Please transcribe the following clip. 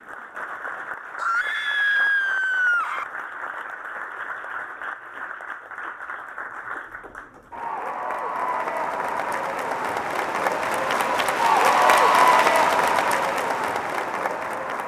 (no speech)